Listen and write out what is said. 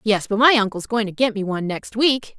Yes, but my uncle's going to get me one next week.